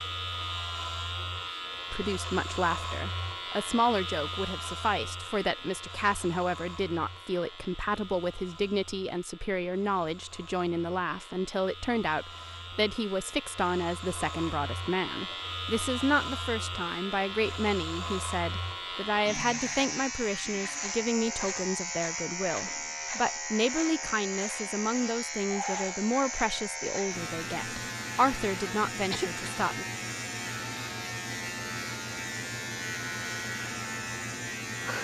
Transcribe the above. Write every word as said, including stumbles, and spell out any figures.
produced much laughter. A smaller joke would have sufficed, for that Mister Casson, however, did not feel it compatible with his dignity and superior knowledge to join in the laugh, until it turned out that he was fixed on as the second broadest man. "This is not the first time, by a great many," he said, "that I have had to thank my parishioners for giving me tokens of their goodwill. But neighborly kindness is among those things that are the more precious the older they get." Arthur did not venture to stop me.